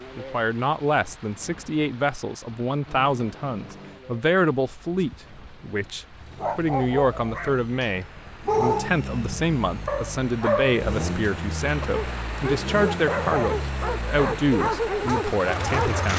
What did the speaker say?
required not less than 68 vessels of 1,000 tons, a veritable fleet, which, quitting New York on the 3rd of May, on the 10th of the same month ascended the Bay of Espiritu Santo and discharged their cargoes, without dues, in the port at Taneytown.